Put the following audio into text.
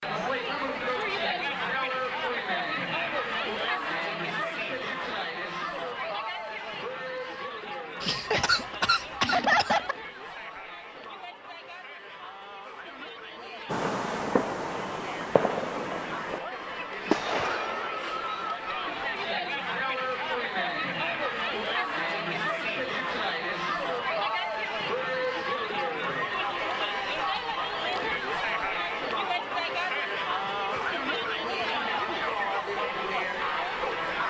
(no speech)